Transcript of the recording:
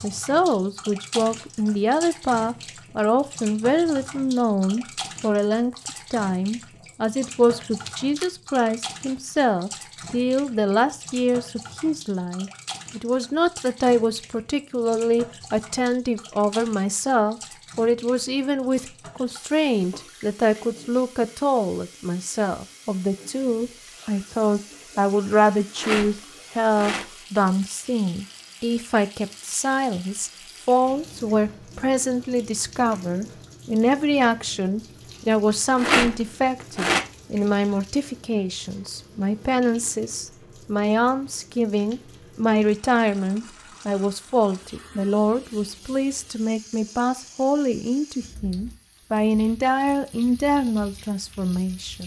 The souls which walk in the other path are often very little known for a length of time, as it was with Jesus Christ himself till the last years of his life. It was not that I was particularly attentive over myself, for it was even with constraint that I could look at all at myself. Of the two, I thought I would rather choose health than sin. If I kept silence, faults were presently discovered. In every action there was something defective in my mortifications, my penances, my almsgiving, my retirement. I was faulty. The Lord was pleased to make me pass wholly into Him by an entire internal transformation.